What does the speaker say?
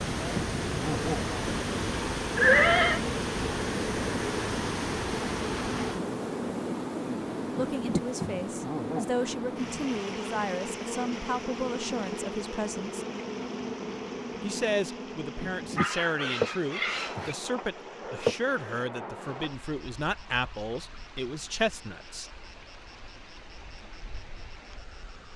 Looking into his face, as though she were continually desirous of some palpable assurance of his presence. He says, with apparent sincerity and truth, the serpent assured her that the forbidden fruit was not apples, it was chestnuts.